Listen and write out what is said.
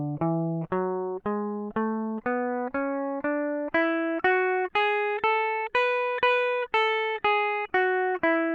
(no speech)